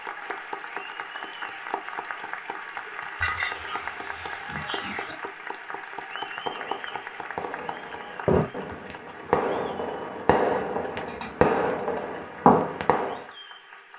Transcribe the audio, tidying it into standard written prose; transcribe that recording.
(no speech)